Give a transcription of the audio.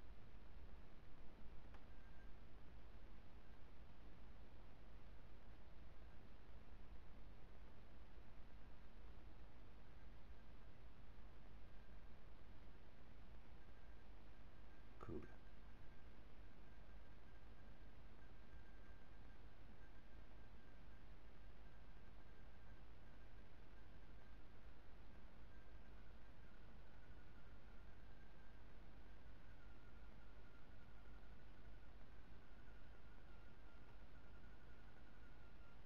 Cool.